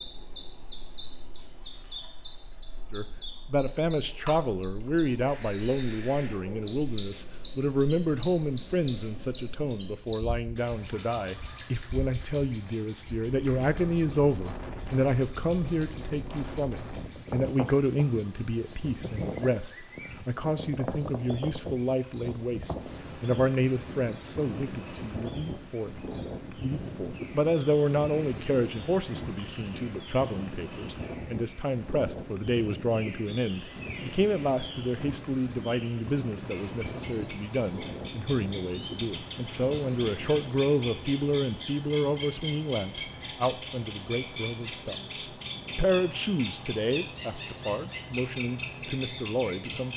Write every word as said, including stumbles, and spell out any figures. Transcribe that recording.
But a famished traveler, wearied out by lonely wandering in a wilderness, would have remembered home and friends in such a tone before lying down to die. If when I tell you, dearest dear, that your agony is over, and that I have come here to take you from it, and that we go to England to be at peace and at rest, I cause you to think of your useful life laid waste, and of our native France so wicked to you. Weep for it, weep for it. But as there were not only carriage and horses to be seen to, but travelling papers, and as time pressed, for the day was drawing to an end, it came at last to their hastily dividing the business that was necessary to be done, and hurrying away to do it. And so, under a short grove of feebler and feebler over-swinging lamps, out under the great grove of stars. "A pair of shoes today?" asked Defarge, motioning to Mister Lorry to come